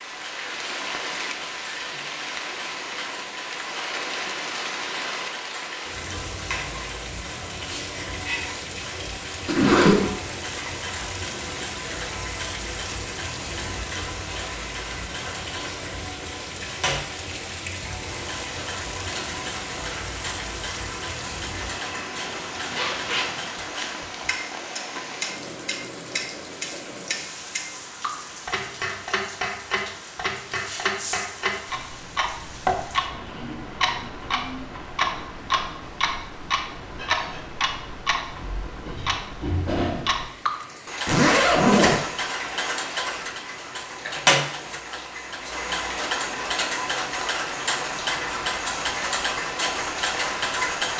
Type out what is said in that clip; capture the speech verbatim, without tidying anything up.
(no speech)